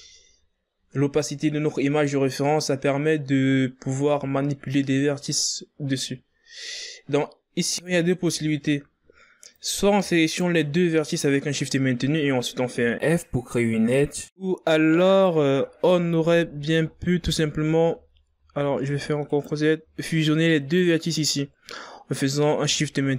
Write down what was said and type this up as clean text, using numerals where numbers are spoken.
L'opacité de notre image de référence, ça permet de pouvoir manipuler des vertices dessus. Donc ici, il y a deux possibilités. Soit on sélectionne les deux vertices avec un shift maintenu et ensuite on fait un F pour créer une edge. Ou alors on aurait bien pu tout simplement, alors je vais faire encore fusionner les deux vertices ici en faisant un shift maintenu.